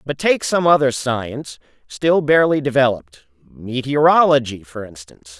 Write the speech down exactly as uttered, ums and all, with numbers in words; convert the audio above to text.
But take some other science, still barely developed. Meteorology, for instance.